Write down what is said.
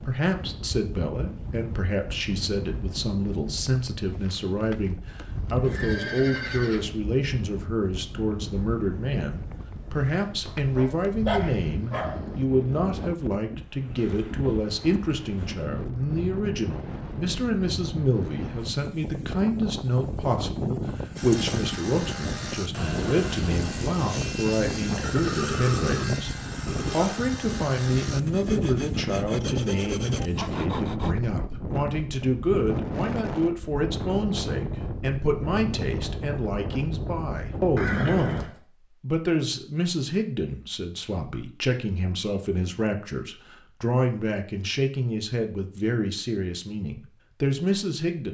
"Perhaps," said Bella, and perhaps she said it with some little sensitiveness arising out of those old curious relations of hers towards the murdered man, "perhaps in reviving the name you would not have liked to give it to a less interesting child than the original. Mr. and Mrs. Milvey have sent me the kindest note possible, which Mr. Rochester just now read to me out loud, for I ain't good at handwritings, offering to find me another little child to name and educate and bring up. Wanting to do good, why not do it for its own sake, and put my taste and likings by?" "Oh, Mum, but there's Mrs. Higden," said Sloppy, checking himself in his raptures, drawing back and shaking his head with very serious meaning. "There's Mrs. Higden.